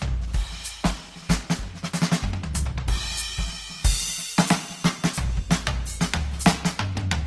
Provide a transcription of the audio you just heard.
(no speech)